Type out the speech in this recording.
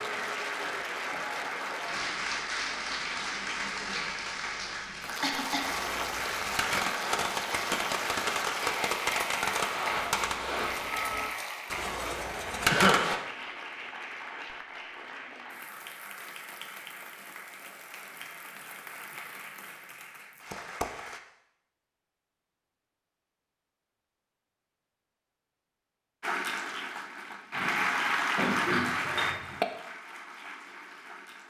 (no speech)